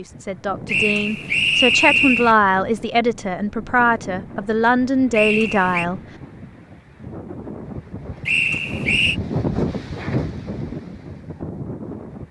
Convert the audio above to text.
said Dr. Dean. Sir Chetwynd Lyle is the editor and proprietor of the London Daily Dial.